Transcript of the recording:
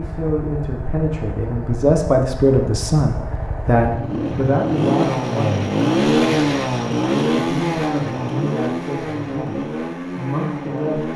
feel interpenetrated and possessed by the spirit of the Son, that without the God Almighty,